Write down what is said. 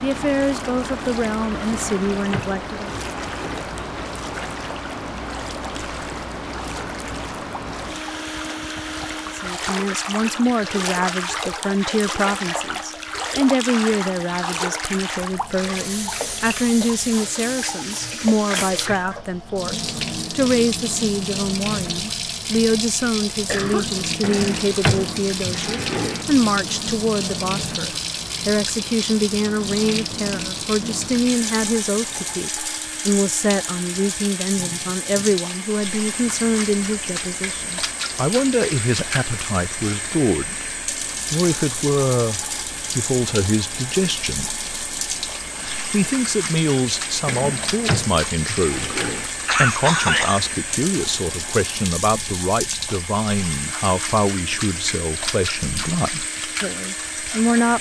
The affairs both of the realm and the city were neglected. So commenced once more to ravage the frontier provinces, and every year their ravages penetrated further in, after inducing the Saracens, more by craft than force, to raise the siege of Amorium. Leo disowned his allegiance to the incapable Theodosius and marched toward the Bosphorus. Their execution began a reign of terror, for Justinian had his oath to keep, and was set on wreaking vengeance on everyone who had been concerned in his deposition. I wonder if his appetite was good, or if it were, if also his digestion. He thinks at meals some odd thoughts might intrude, and conscience ask a curious sort of question about the right divine, how far we should sell flesh and blood. And were not